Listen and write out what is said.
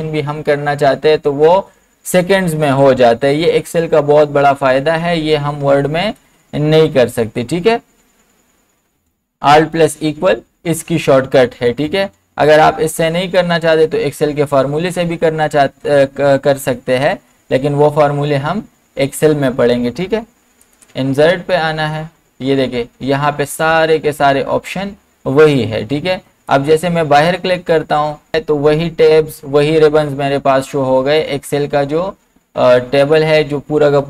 भी हम करना चाहते हैं तो वो सेकंड्स में हो जाता है। ये एक्सेल का बहुत बड़ा फायदा है, ये हम वर्ड में नहीं कर सकते। ठीक है, Alt+= इसकी शॉर्टकट है। ठीक है, अगर आप इससे नहीं करना चाहते तो एक्सेल के फार्मूले से भी कर सकते हैं, लेकिन वो फार्मूले हम एक्सेल में पढ़ेंगे। ठीक है, इंसर्ट पे आना है, ये देखिए यहाँ पे सारे के सारे ऑप्शन वही है। ठीक है, अब जैसे मैं बाहर क्लिक करता हूँ तो वही टैब्स वही रिबन्स मेरे पास शो हो गए। एक्सेल का जो टेबल है जो पूरा का